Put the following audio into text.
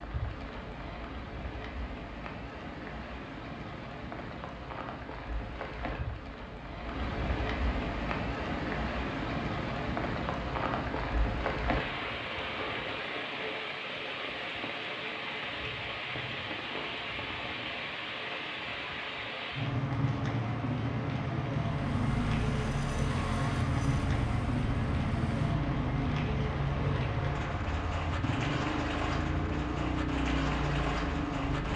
(no speech)